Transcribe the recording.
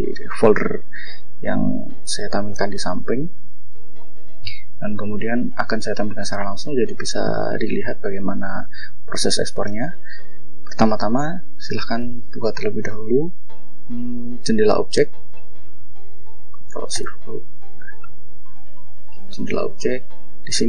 folder yang saya tampilkan di samping, dan kemudian akan saya tampilkan secara langsung, jadi bisa dilihat bagaimana proses ekspornya. Pertama-tama silahkan buka terlebih dahulu jendela objek, jendela objek. Di sini